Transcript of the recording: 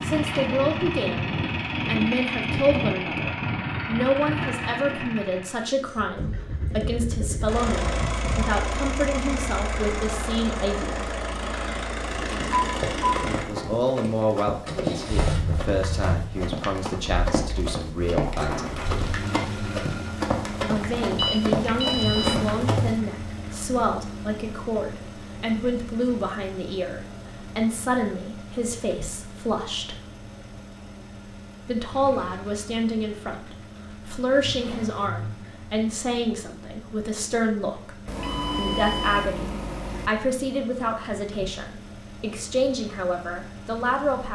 Since the world began, and men have killed one another, no one has ever committed such a crime against his fellow man without comforting himself with the same idea. It was all the more welcome that here, for the first time, he was promised a chance to do some real fighting. A vein in the young man's long, thin neck swelled like a cord and went blue behind the ear, and suddenly his face flushed. The tall lad was standing in front, flourishing his arm and saying something with a stern look. In death agony, I proceeded without hesitation, exchanging, however, the lateral